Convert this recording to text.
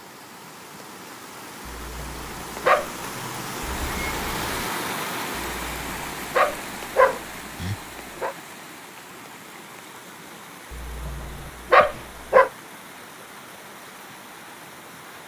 (no speech)